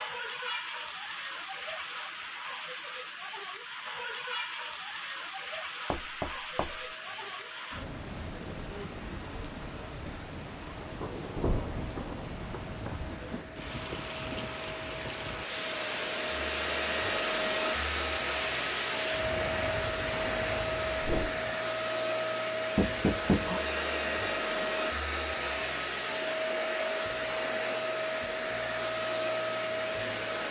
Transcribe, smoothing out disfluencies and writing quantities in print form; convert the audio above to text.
(no speech)